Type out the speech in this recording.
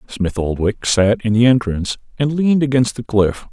Smith Oldwick sat in the entrance and leaned against the cliff.